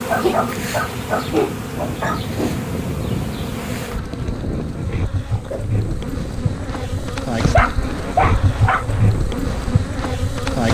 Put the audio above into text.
Thanks.